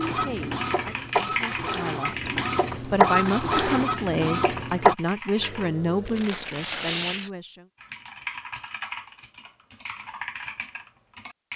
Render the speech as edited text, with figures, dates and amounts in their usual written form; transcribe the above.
But if I must become a slave, I could not wish for a nobler mistress than one who has shown...